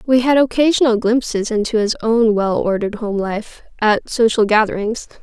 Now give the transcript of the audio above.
We had occasional glimpses into his own well-ordered home life at social gatherings.